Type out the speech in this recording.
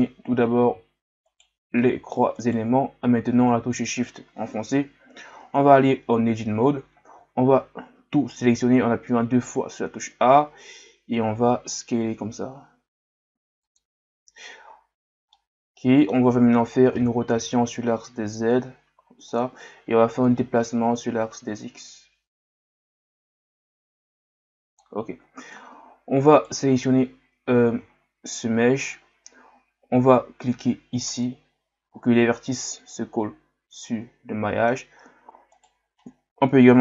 tout d'abord les 3 éléments en maintenant la touche Shift enfoncée. On va aller en Edit Mode. On va tout sélectionner en appuyant 2 fois sur la touche A et on va scaler comme ça. Ok, on va maintenant faire une rotation sur l'axe des Z, comme ça, et on va faire un déplacement sur l'axe des X. Ok, on va sélectionner ce mesh, on va cliquer ici pour que les vertices se collent sur le maillage. On peut également